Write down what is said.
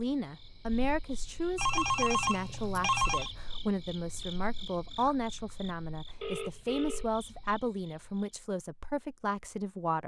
Lena, America's truest and purest natural laxative, one of the most remarkable of all natural phenomena, is the famous wells of Abilena, from which flows a perfect laxative water.